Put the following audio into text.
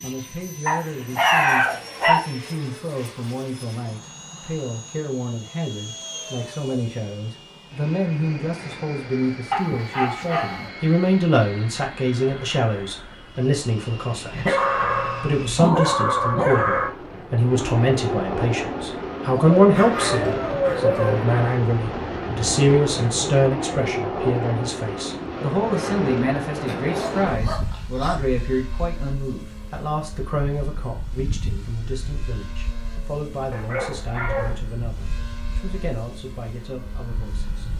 On the page later it is seen pacing to and fro from morning till night, pale, careworn, and haggard, like so many shadows, the men whom justice holds beneath the steel she has sharpened. He remained alone and sat gazing at the shallows and listening for the Cossacks. But it was some distance to the cordon, and he was tormented by impatience. "How can one help, sir?" said the old man angrily, and a serious and stern expression appeared on his face. The whole assembly manifested great surprise, while Andrei appeared quite unmoved. At last the crowing of a cock reached him from a distant village, followed by the long-sustained note of another, which was again answered by yet other voices.